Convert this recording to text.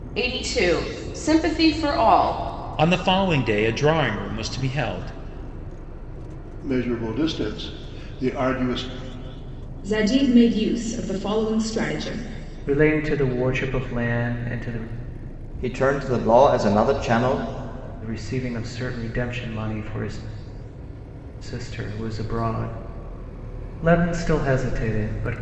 82. Sympathy for all. On the following day, a drawing room was to be held. Measurable distance. The arduous... Zadig made use of the following stratagem. Relating to the worship of land and to the... He turned to the law as another channel. The receiving of certain redemption money for his sister who was abroad. Levin still hesitated, but